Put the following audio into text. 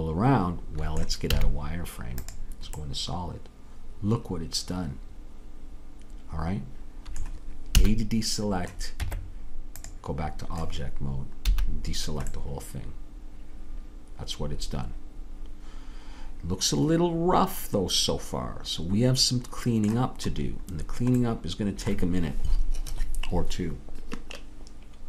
around. Well, let's get out a wireframe. Let's go into solid. Look what it's done. All right. A to deselect. Go back to object mode. Deselect the whole thing. That's what it's done. Looks a little rough though so far, so we have some cleaning up to do, and the cleaning up is going to take a minute or two.